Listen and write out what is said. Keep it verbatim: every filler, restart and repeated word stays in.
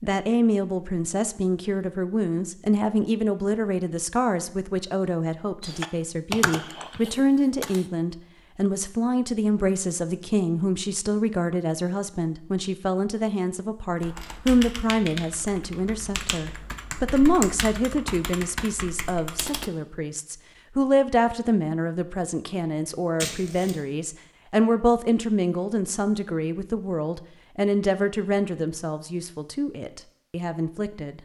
that amiable princess being cured of her wounds, and having even obliterated the scars with which Odo had hoped to deface her beauty, returned into England, and was flying to the embraces of the king whom she still regarded as her husband, when she fell into the hands of a party whom the primate had sent to intercept her. But the monks had hitherto been a species of secular priests, who lived after the manner of the present canons or prebendaries, and were both intermingled in some degree with the world, and endeavored to render themselves useful to it. They have inflicted